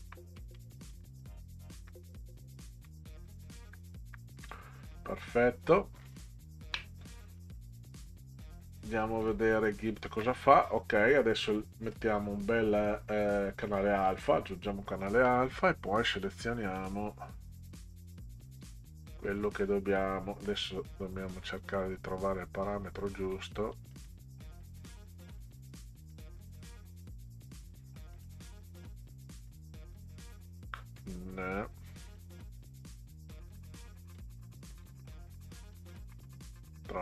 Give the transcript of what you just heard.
Perfetto. Andiamo a vedere Gibbed cosa fa. Ok, adesso mettiamo un bel canale alfa, aggiungiamo un canale alfa e poi selezioniamo quello che dobbiamo. Adesso dobbiamo cercare di trovare il parametro giusto. No.